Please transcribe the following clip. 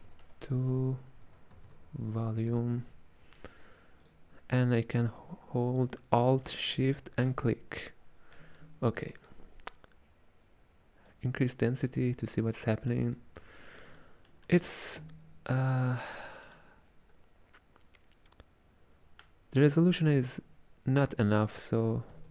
to volume, and I can hold Alt, Shift and click. Okay, increase density to see what's happening. It's the resolution is not enough, so